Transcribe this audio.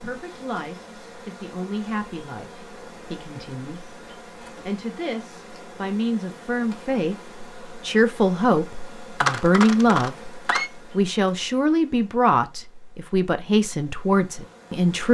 Perfect life is the only happy life, he continued. And to this, by means of firm faith, cheerful hope, and burning love, we shall surely be brought if we but hasten towards it in truth.